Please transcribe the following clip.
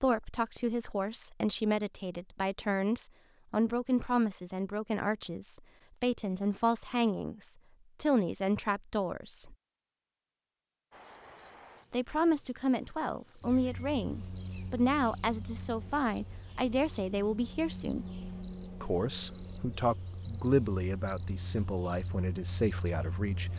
Thorpe talked to his horse, and she meditated, by turns, on broken promises and broken arches, phaetons and false hangings, tilneys and trap-doors. They promised to come at 12, only it rained. But now, as it is so fine, I dare say they will be here soon. Coarse, who talk glibly about the simple life when it is safely out of reach,